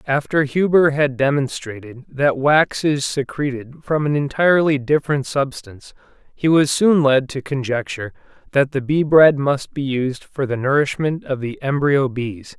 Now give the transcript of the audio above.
After Huber had demonstrated that wax is secreted from an entirely different substance, he was soon led to conjecture that the bee bread must be used for the nourishment of the embryo bees,